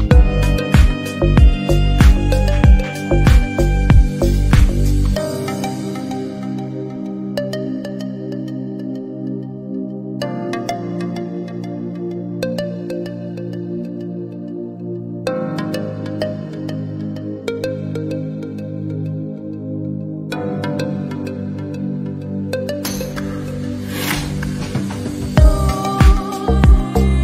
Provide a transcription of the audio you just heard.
(no speech)